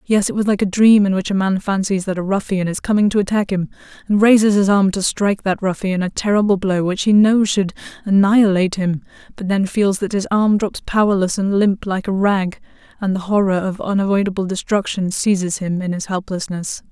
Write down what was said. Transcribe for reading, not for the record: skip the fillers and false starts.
Yes, it was like a dream in which a man fancies that a ruffian is coming to attack him, and raises his arm to strike that ruffian a terrible blow which he knows should annihilate him, but then feels that his arm drops powerless and limp like a rag, and the horror of unavoidable destruction seizes him in his helplessness.